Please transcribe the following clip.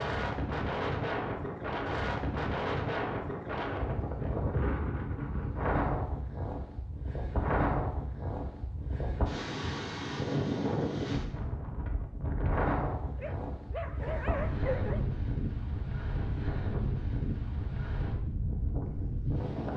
(no speech)